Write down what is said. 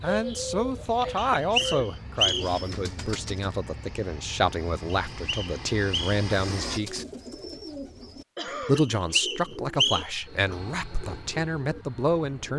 "And so thought I also," cried Robin Hood, bursting out of the thicket and shouting with laughter till the tears ran down his cheeks. Little John struck like a flash, and rap! The tanner met the blow and turned